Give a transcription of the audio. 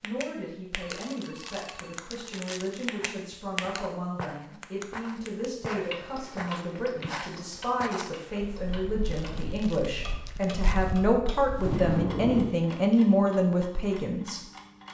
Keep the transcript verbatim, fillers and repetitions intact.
Nor did he pay any respect to the Christian religion which had sprung up among them, it being to this day the custom of the Britons to despise the faith and religion of the English, and to have no part with them in anything any more than with pagans.